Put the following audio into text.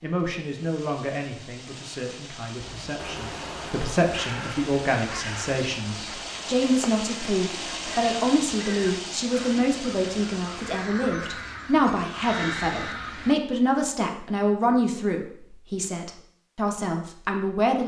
Emotion is no longer anything but a certain kind of perception, the perception of the organic sensations. Jane was not a thief, but I honestly believe she was the most provoking girl that ever lived. Now by heaven, fellow, make but another step and I will run you through, he said. To ourselves, and will wear the